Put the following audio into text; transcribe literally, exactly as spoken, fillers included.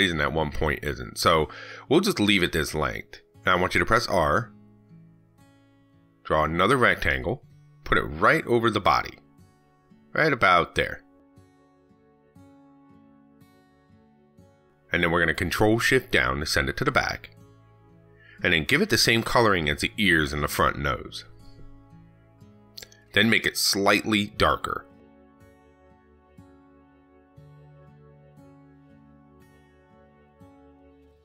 reason that one point isn't. So we'll just leave it this length. Now I want you to press R, draw another rectangle, put it right over the body, right about there. And then we're going to control shift down to send it to the back. And then give it the same coloring as the ears and the front nose. Then make it slightly darker.